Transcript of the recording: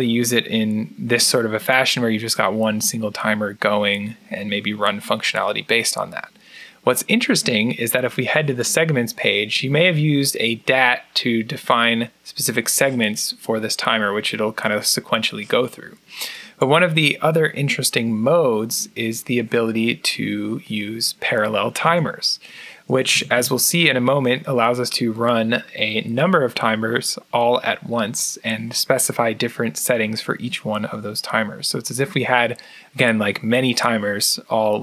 use it in this sort of a fashion where you've just got one single timer going and maybe run functionality based on that. What's interesting is that if we head to the segments page, you may have used a DAT to define specific segments for this timer, which it'll kind of sequentially go through. But one of the other interesting modes is the ability to use parallel timers, which, as we'll see in a moment, allows us to run a number of timers all at once and specify different settings for each one of those timers. So it's as if we had, again, like many timers all